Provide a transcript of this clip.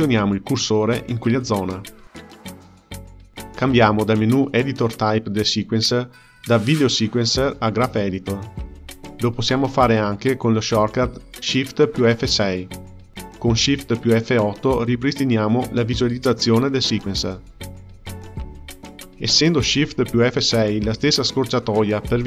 Posizioniamo il cursore in quella zona. Cambiamo dal menu Editor Type del sequencer da Video Sequencer a Graph Editor. Lo possiamo fare anche con lo shortcut Shift più F6. Con Shift più F8 ripristiniamo la visualizzazione del sequencer. Essendo Shift più F6 la stessa scorciatoia per